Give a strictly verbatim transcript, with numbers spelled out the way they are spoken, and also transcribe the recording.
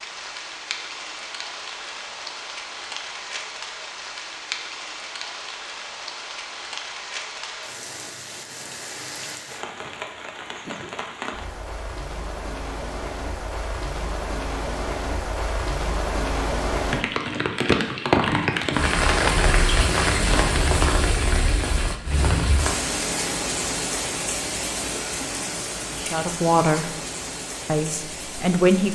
Out of water, and when he